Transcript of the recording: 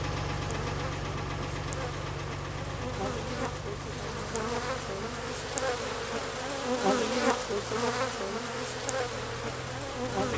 On the